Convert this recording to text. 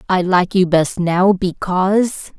I like you best now because...